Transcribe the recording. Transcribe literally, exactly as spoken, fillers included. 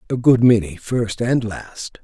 A good many first and last.